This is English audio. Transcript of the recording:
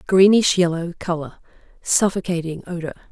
greenish yellow color, suffocating odor.